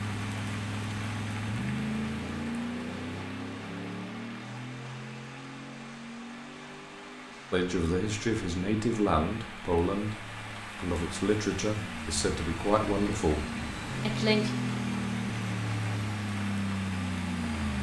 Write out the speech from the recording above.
Pledge of the history of his native land, Poland, and of its literature is said to be quite wonderful. Excelente.